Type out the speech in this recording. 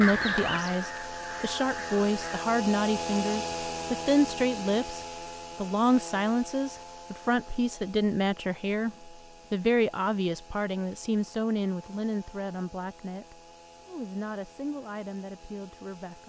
The look of the eyes, the sharp voice, the hard knotty fingers, the thin straight lips, the long silences, the front piece that didn't match her hair, the very obvious parting that seemed sewn in with linen thread on black neck. There was not a single item that appealed to Rebecca.